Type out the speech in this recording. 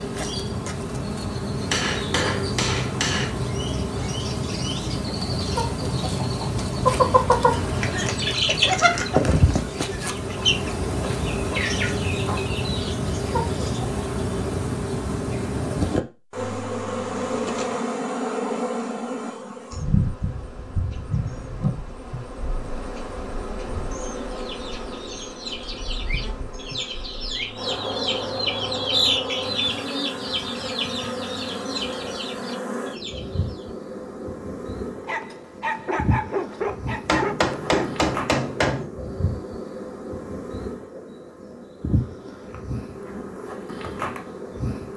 (no speech)